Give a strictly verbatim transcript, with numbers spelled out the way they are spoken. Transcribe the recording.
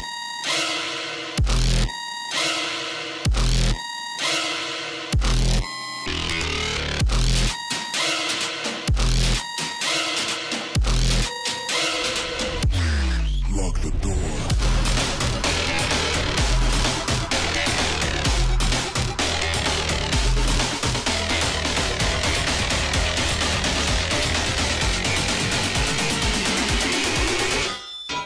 (no speech)